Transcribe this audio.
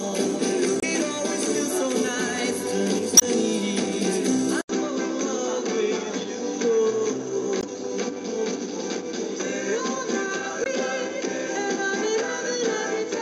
(no speech)